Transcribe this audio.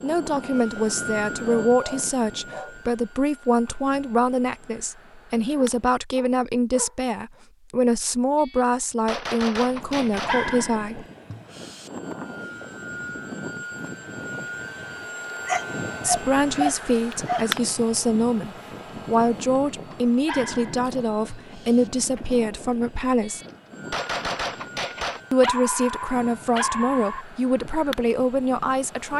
No document was there to reward his search but the brief one twined round the necklace, and he was about giving up in despair when a small brass slide in one corner caught his eye. Sprang to his feet as he saw Sir Norman, while George immediately darted off and disappeared from the palace. If you were to receive the crown of France tomorrow, you would probably open your eyes a trifle.